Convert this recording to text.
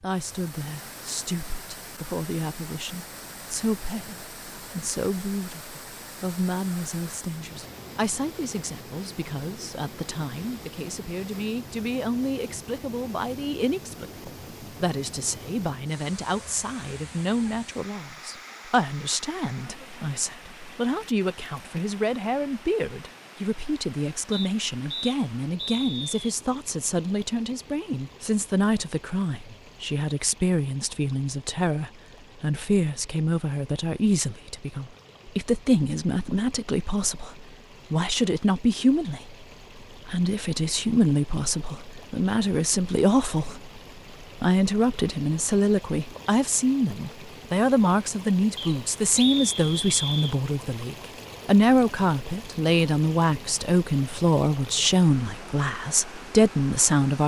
I stood there, stupid, before the apparition, so pale and so beautiful, of Mademoiselle Stangerson. I cite these examples because, at the time, the case appeared to me to be only explicable by the inexplicable. That is to say, by an event outside of known natural laws. I understand, I said, but how do you account for his red hair and beard? He repeated the exclamation again and again, as if his thoughts had suddenly turned his brain. Since the night of the crime, she had experienced feelings of terror, and fears came over her that are easily to be gone. If the thing is mathematically possible, why should it not be humanly? And if it is humanly possible, the matter is simply awful. I interrupted him in a soliloquy. I have seen them. They are the marks of the neat boots, the same as those we saw on the border of the lake. A narrow carpet, laid on the waxed oaken floor which shone like glass, deadened the sound of our